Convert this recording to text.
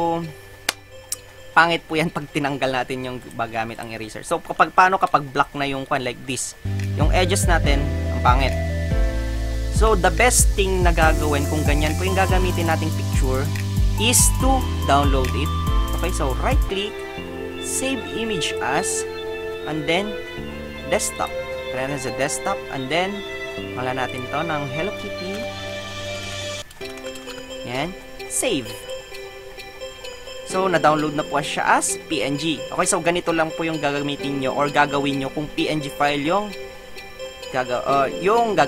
pangit po yan pag tinanggal natin yung gamit ang eraser. So, kapag black na yung like this, yung edges natin, ang pangit. So, the best thing na gagawin kung ganyan po yung gagamitin nating picture is to download it. Okay, so right-click, save image as, and then desktop. Try na sa desktop, and then wala natin to ng Hello Kitty. Yan, save. So, na-download na po siya as PNG. Okay, so ganito lang po yung gagamitin nyo or gagawin nyo kung PNG file yung gagamitin